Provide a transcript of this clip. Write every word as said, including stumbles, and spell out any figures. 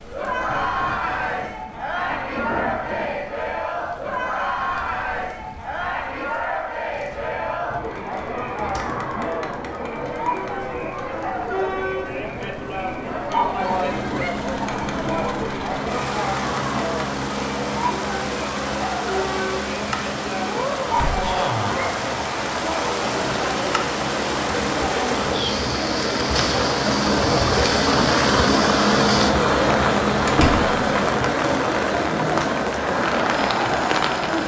(no speech)